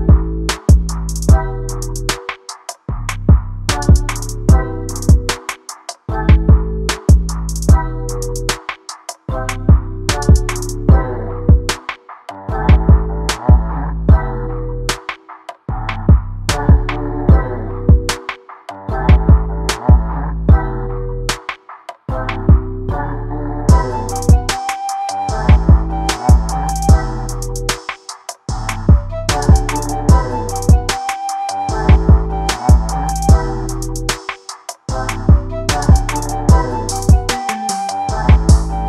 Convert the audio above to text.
(no speech)